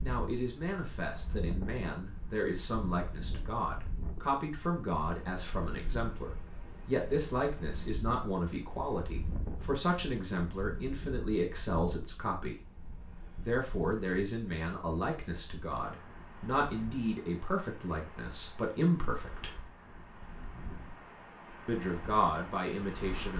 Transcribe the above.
Now it is manifest that in man there is some likeness to God, copied from God as from an exemplar. Yet this likeness is not one of equality, for such an exemplar infinitely excels its copy. Therefore there is in man a likeness to God, not indeed a perfect likeness, but imperfect. Image of God by imitation